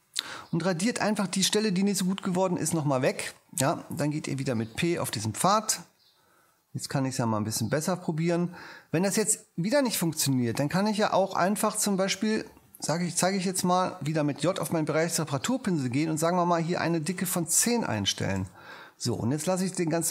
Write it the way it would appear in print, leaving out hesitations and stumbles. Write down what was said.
Und radiert einfach die Stelle, die nicht so gut geworden ist, nochmal weg. Ja, dann geht ihr wieder mit P auf diesen Pfad. Jetzt kann ich es ja mal ein bisschen besser probieren. Wenn das jetzt wieder nicht funktioniert, dann kann ich ja auch einfach zum Beispiel, zeige ich jetzt mal, wieder mit J auf meinen Bereichsreparaturpinsel gehen und sagen wir mal hier eine Dicke von 10 einstellen. So, und jetzt lasse ich den